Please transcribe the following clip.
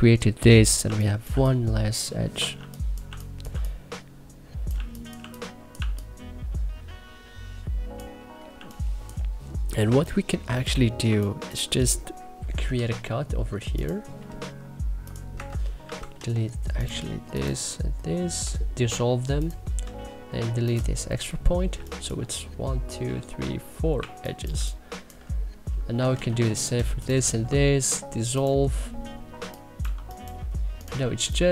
created this, and we have one less edge. And what we can actually do is just create a cut over here. Delete actually this and this, dissolve them, and delete this extra point. So it's 1, 2, 3, 4 edges. And now we can do the same for this and this, dissolve. No, it's just